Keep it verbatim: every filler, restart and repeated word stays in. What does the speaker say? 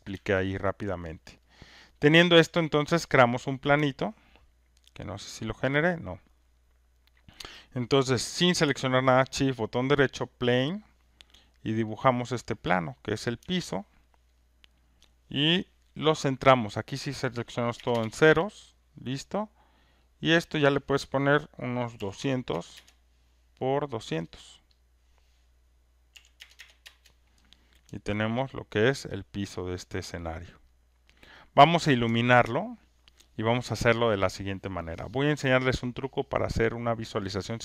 expliqué ahí rápidamente. Teniendo esto, entonces creamos un planito, que no sé si lo generé, no. Entonces, sin seleccionar nada, Shift, botón derecho, Plane, y dibujamos este plano, que es el piso, y lo centramos. Aquí sí seleccionamos todo en ceros, listo, y esto ya le puedes poner unos doscientos por doscientos. Y tenemos lo que es el piso de este escenario. Vamos a iluminarlo y vamos a hacerlo de la siguiente manera. Voy a enseñarles un truco para hacer una visualización